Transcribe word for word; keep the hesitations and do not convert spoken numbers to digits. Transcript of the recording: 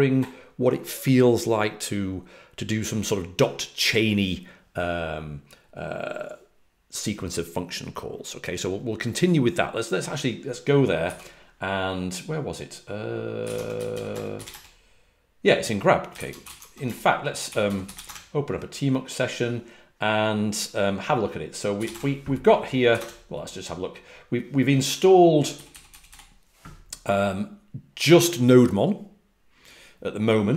what it feels like to to do some sort of dot chainy um, uh, sequence of function calls. Okay, so we'll, we'll continue with that. Let's let's actually let's go there. And where was it? Uh, yeah, it's in grab. Okay. In fact, let's um, open up a T M U X session and um, have a look at it. So we, we we've got here. Well, let's just have a look. We we've installed um, just NodeMon at the moment.